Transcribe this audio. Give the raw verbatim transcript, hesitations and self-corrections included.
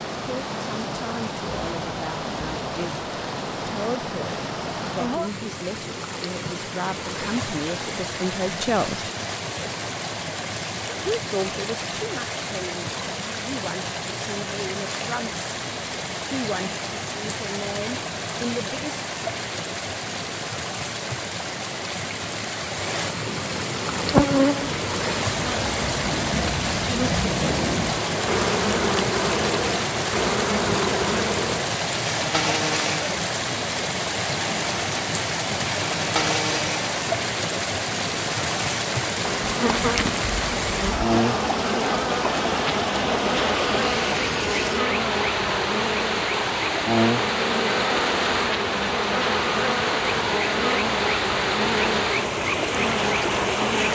So sometimes all of that now is total Uh-huh. getting his lettuce. He had this private company of different hotels. He thought there was too much tenancy. He wanted to send me in a front suite. He wanted to see her name in the biggest